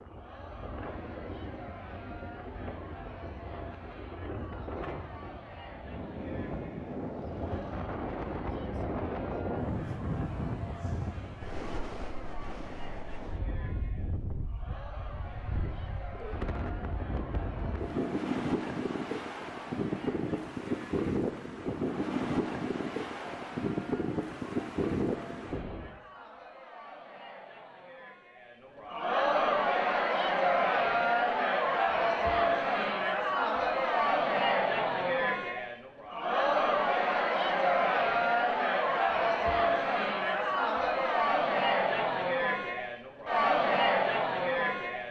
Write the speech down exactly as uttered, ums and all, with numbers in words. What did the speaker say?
(no speech)